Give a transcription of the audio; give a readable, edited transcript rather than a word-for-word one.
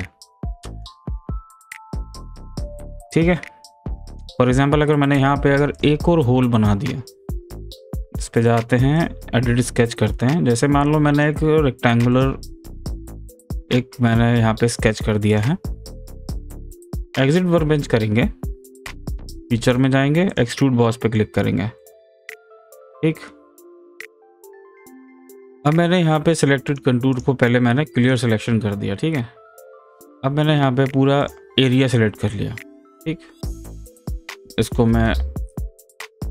ठीक है। For example अगर मैंने यहाँ पे अगर एक और होल बना दिया, इस पे जाते हैं, एडिट स्केच करते हैं। जैसे मान लो मैंने एक रेक्टेंगुलर मैंने यहाँ पे स्केच कर दिया है। एग्जिट वर्कबेंच करेंगे, फीचर में जाएंगे, एक्सट्रूड बॉस पे क्लिक करेंगे। ठीक, अब मैंने यहाँ पे सिलेक्टेड कंटूर को पहले मैंने क्लियर सिलेक्शन कर दिया। ठीक है, अब मैंने यहाँ पे पूरा एरिया सेलेक्ट कर लिया। ठीक, इसको मैं